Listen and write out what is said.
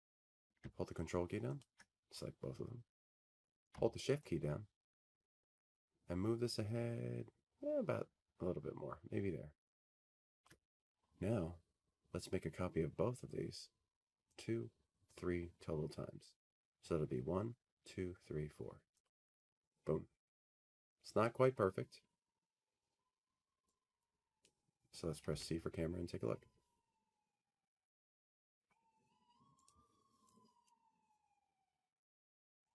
Hold the control key down, select both of them. Hold the shift key down, and move this ahead about a little bit more, maybe there. Now, let's make a copy of both of these 2, 3 total times. So it'll be 1, 2, 3, 4. Boom. It's not quite perfect. So let's press C for camera and take a look.